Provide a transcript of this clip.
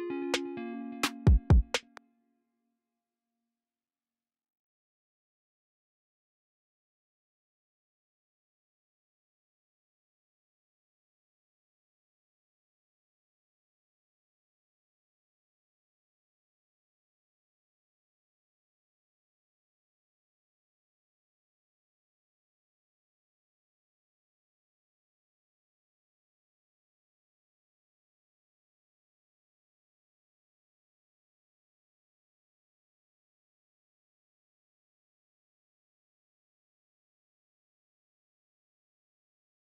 (no speech)